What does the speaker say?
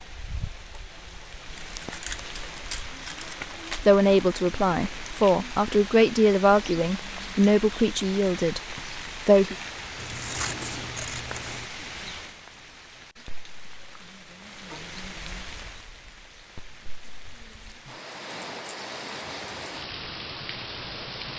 Though unable to reply, for, after a great deal of arguing, the noble creature yielded, though he...